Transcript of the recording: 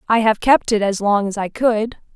I have kept it as long as I could.